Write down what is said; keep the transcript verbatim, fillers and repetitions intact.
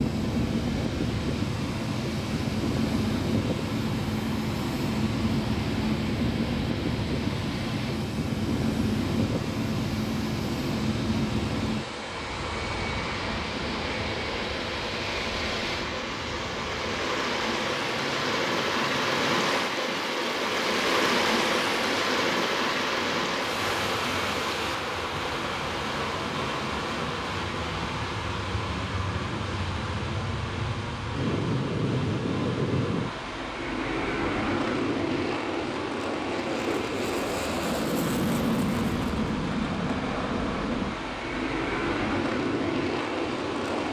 (no speech)